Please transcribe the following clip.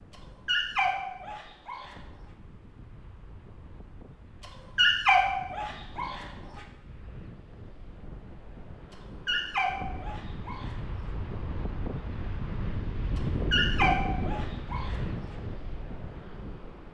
(no speech)